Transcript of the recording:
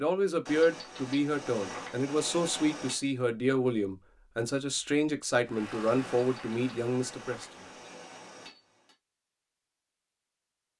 It always appeared to be her turn, and it was so sweet to see her dear William, and such a strange excitement to run forward to meet young Mr. Preston.